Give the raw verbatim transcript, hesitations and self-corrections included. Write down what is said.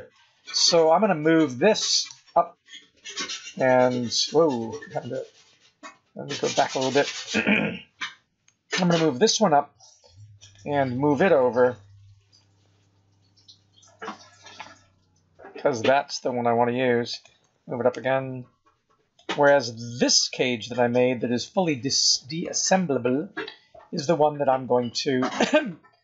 So I'm going to move this up, and whoa, let me go back a little bit. I'm going to move this one up and move it over, because that's the one I want to use. Move it up again. Whereas this cage that I made that is fully dis deassemblable is the one that I'm going to